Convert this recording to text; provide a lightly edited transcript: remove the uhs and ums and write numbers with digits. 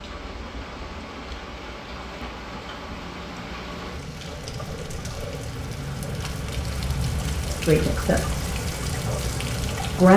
Straight accept.